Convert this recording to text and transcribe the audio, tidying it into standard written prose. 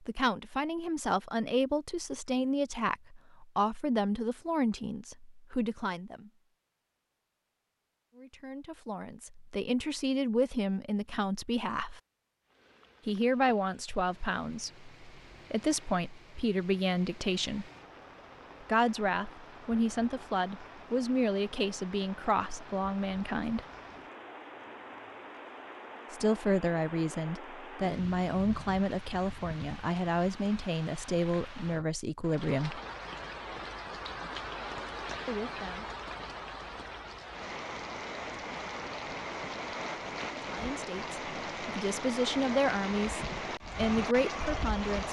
The Count, finding himself unable to sustain the attack, offered them to the Florentines, who declined them. Returned to Florence, they interceded with him in the Count's behalf. He hereby wants 12 pounds. At this point, Peter began dictation. God's wrath, when he sent the flood, was merely a case of being cross along mankind. Still further, I reasoned that in my own climate of California, I had always maintained a stable nervous equilibrium. With them, Italian states, the disposition of their armies, and the great preponderance